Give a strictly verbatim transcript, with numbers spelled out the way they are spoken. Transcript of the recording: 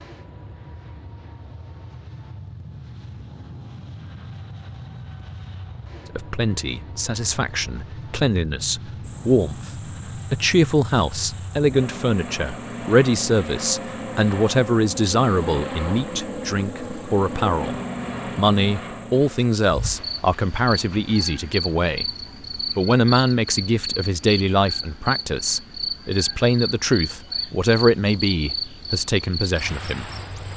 Of plenty, satisfaction, cleanliness, warmth, a cheerful house, elegant furniture, ready service, and whatever is desirable in meat, drink, or apparel. Money, all things else, are comparatively easy to give away. But when a man makes a gift of his daily life and practice, it is plain that the truth, whatever it may be, has taken possession of him.